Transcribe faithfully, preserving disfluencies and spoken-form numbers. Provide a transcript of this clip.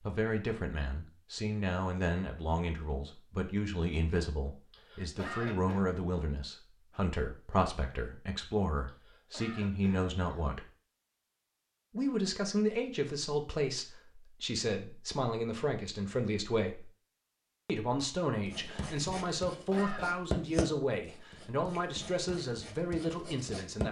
A very different man, seen now and then at long intervals, but usually invisible, is the free roamer of the wilderness, hunter, prospector, explorer, seeking he knows not what. "We were discussing the age of this old place," she said, smiling in the frankest and friendliest way. "Upon the Stone Age, and saw myself four thousand years away, and all my distresses as very little incidents in that